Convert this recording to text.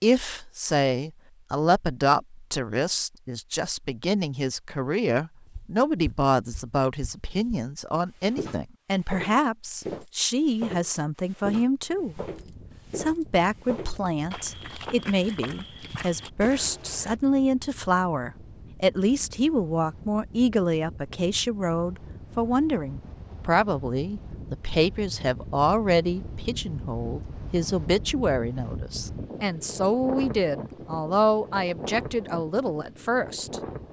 If, say, a lepidopterist is just beginning his career, nobody bothers about his opinions on anything. And perhaps she has something for him too. Some backward plant, it may be, has burst suddenly into flower. At least he will walk more eagerly up Acacia Road for wondering. Probably the papers have already pigeonholed his obituary notice. And so we did, although I objected a little at first.